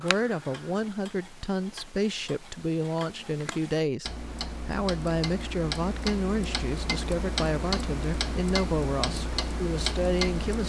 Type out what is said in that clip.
Word of a 100-ton spaceship to be launched in a few days, powered by a mixture of vodka and orange juice discovered by a bartender in Novorossiysk who was studying chemistry.